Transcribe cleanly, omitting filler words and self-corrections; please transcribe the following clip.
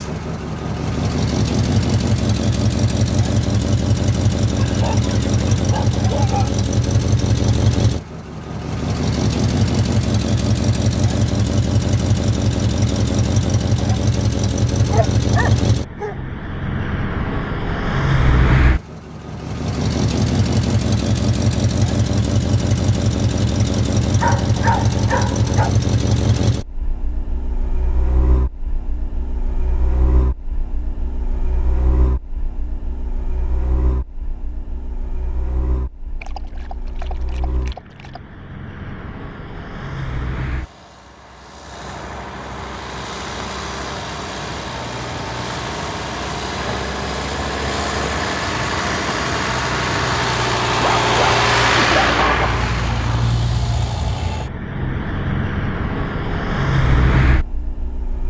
(no speech)